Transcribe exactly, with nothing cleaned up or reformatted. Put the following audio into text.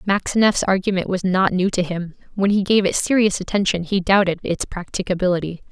Maxineff's argument was not new to him. When he gave it serious attention, he doubted its practicability.